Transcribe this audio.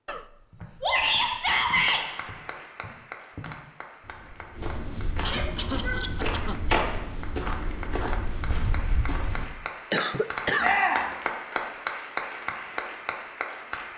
What are you doing? Matt!